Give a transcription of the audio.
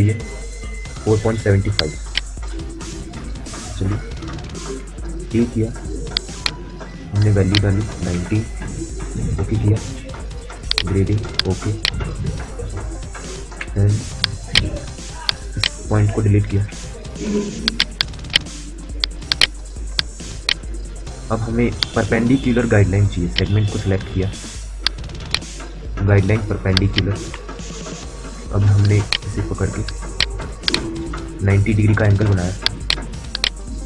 4.75 चलिए ए किया हमने वैल्यू डाली 90 ओके किया ग्रेडिंग ओके एंड इस पॉइंट को डिलीट किया। अब हमें परपेंडिकुलर गाइडलाइन चाहिए सेगमेंट को सिलेक्ट किया गाइडलाइन परपेंडिकुलर। अब हमने इसे पकड़ के 90 डिग्री का एंगल बनाया